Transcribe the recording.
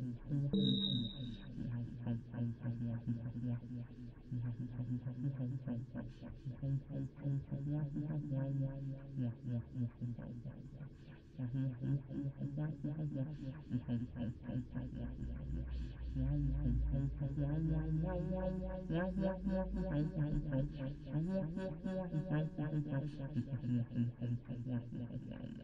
(no speech)